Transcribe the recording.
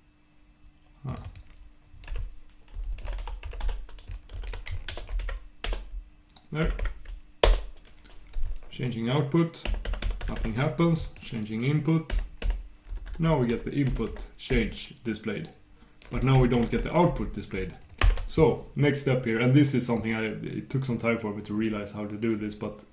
There. Changing output, nothing happens. Changing input. Now we get the input change displayed, but now we don't get the output displayed. So next step here, and this is something it took some time for me to realize how to do this, but